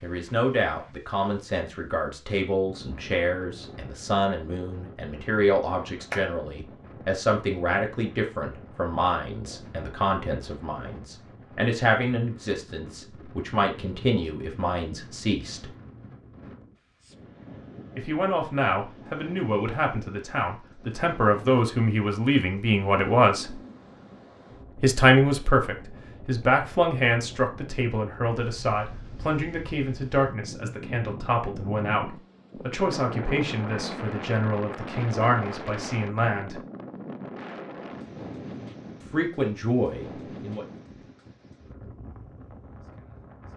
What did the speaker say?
There is no doubt that common sense regards tables and chairs and the sun and moon and material objects generally as something radically different from minds and the contents of minds, and as having an existence which might continue if minds ceased. If he went off now, heaven knew what would happen to the town, the temper of those whom he was leaving being what it was. His timing was perfect. His back-flung hand struck the table and hurled it aside, plunging the cave into darkness as the candle toppled and went out. A choice occupation this for the general of the king's armies by sea and land. Frequent joy in what